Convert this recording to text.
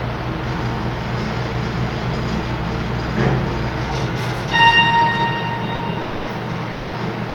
(no speech)